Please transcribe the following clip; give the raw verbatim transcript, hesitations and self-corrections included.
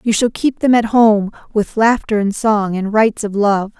You shall keep them at home with laughter and song and rites of love.